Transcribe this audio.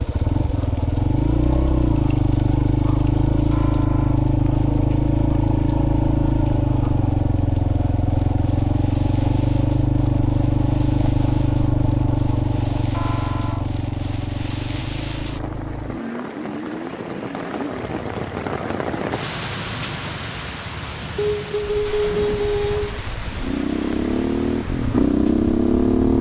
(no speech)